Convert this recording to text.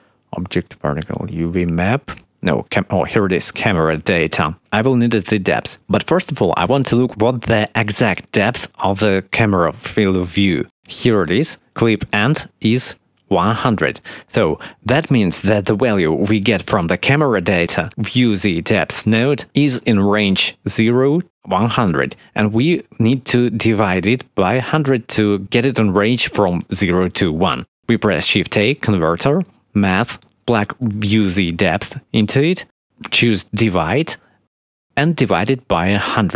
Object particle UV map. No, here it is, camera data. I will need the depth. But first of all, I want to look what the exact depth of the camera field of view. Here it is, clip end is 100. So that means that the value we get from the camera data view the depth node is in range 0 100, and we need to divide it by 100 to get it in range from 0 to 1. We press Shift-A, converter, math, plug view the depth into it, choose divide, and divide it by 100.